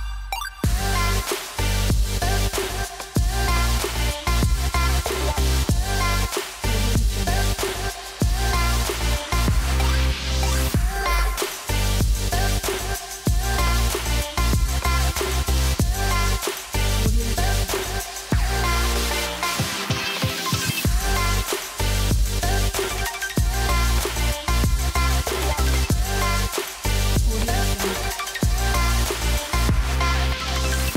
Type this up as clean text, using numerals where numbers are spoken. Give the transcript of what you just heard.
(no speech)